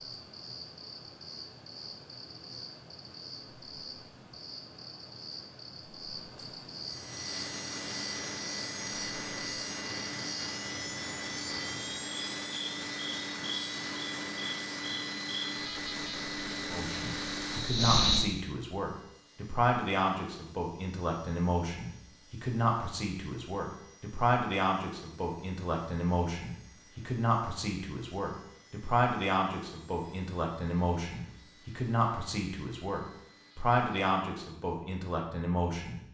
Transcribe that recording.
He could not proceed to his work. Deprived of the objects of both intellect and emotion, he could not proceed to his work. Deprived of the objects of both intellect and emotion, he could not proceed to his work. Deprived of the objects of both intellect and emotion, he could not proceed to his work. Deprived of the objects of both intellect and emotion,